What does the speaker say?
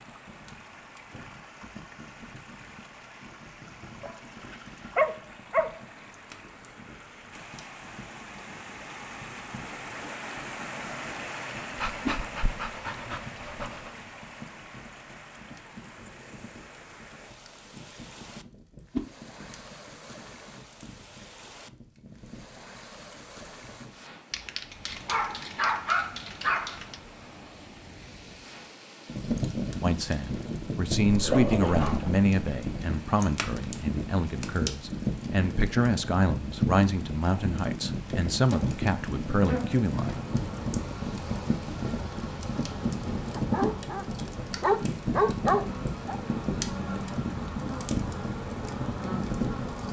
White sand were seen sweeping around many a bay and promontory in elegant curves, and picturesque islands rising to mountain heights, and some of them capped with pearly cumuli.